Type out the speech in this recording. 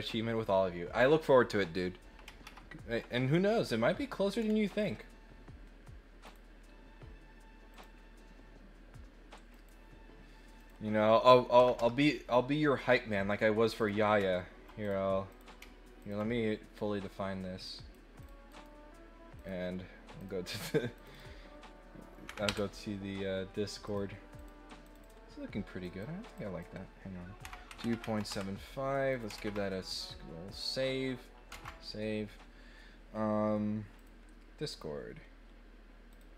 achievement with all of you. I look forward to it, dude. And who knows? It might be closer than you think. You know, I'll be your hype man like I was for Yaya. Here, let me fully define this. And we'll go to the I'll go to the Discord. It's looking pretty good. I think I like that. Hang on. 2.75. Let's give that a little save. Save. Discord.